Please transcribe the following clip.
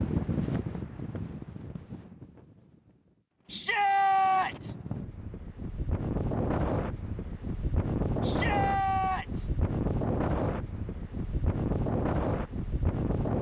Shit! Shit!